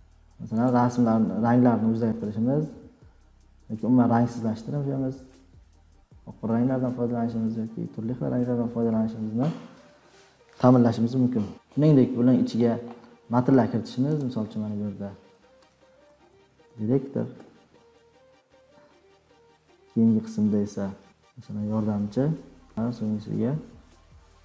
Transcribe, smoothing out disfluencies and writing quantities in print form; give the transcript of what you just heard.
Masalan, rasmlarni, ranglarni o'zgartirib qilishimiz yoki umuman rangsizlashtirishimiz, oq ranglardan foydalanishimiz yoki turli xil ranglardan foydalanishimizni ta'minlashimiz mumkin. Shuningdek, buning ichiga matnlar kiritishimiz, misol uchun mana bu yerda direktor, keyingi qismda esa masalan yordamchi, so'nggisiga